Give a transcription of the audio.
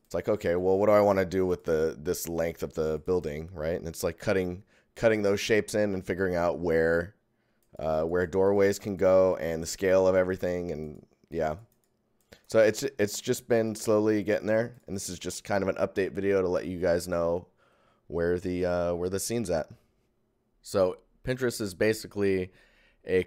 It's like, okay, well, what do I want to do with this length of the building, right? And it's like cutting those shapes in and figuring out where doorways can go and the scale of everything, and yeah. So it's just been slowly getting there, and this is just kind of an update video to let you guys know where the scene's at. So Pinterest is basically a